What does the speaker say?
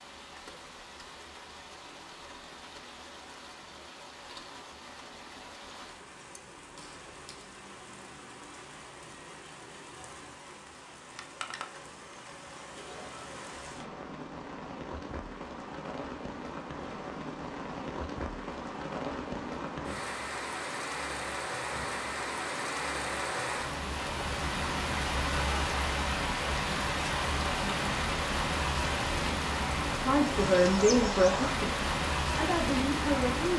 Mas, porra, eu não dei pra... I don't believe her.